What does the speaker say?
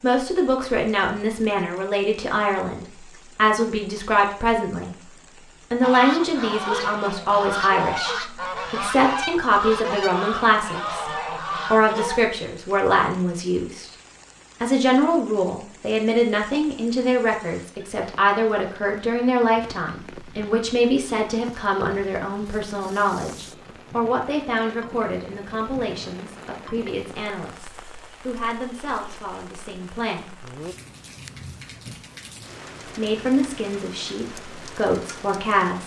Most of the books written out in this manner related to Ireland, as will be described presently, and the language of these was almost always Irish, except in copies of the Roman classics, or of the scriptures where Latin was used. As a general rule, they admitted nothing into their records except either what occurred during their lifetime, and which may be said to have come under their own personal knowledge, or what they found recorded in the compilations of previous annalists, who had themselves followed the same plan. Made from the skins of sheep, goats, or calves,